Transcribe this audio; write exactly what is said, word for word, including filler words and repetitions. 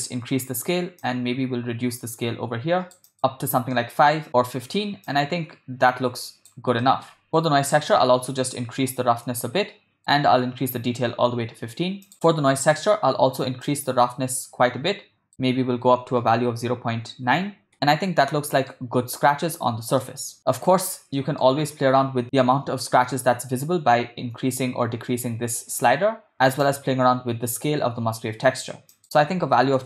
increase the scale, and maybe we'll reduce the scale over here up to something like five or fifteen, and I think that looks good enough. For the noise texture, I'll also just increase the roughness a bit, and I'll increase the detail all the way to fifteen. For the noise texture, I'll also increase the roughness quite a bit. Maybe we'll go up to a value of zero point nine. And I think that looks like good scratches on the surface. Of course, you can always play around with the amount of scratches that's visible by increasing or decreasing this slider, as well as playing around with the scale of the Musgrave texture. So I think a value of